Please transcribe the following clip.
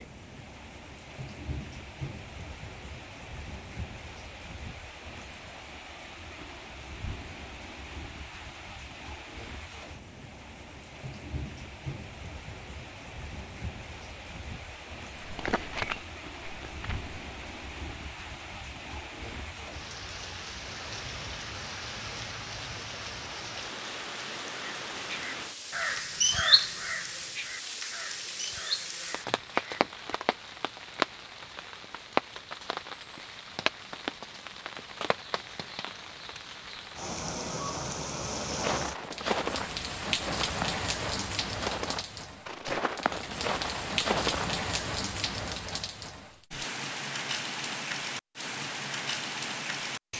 (no speech)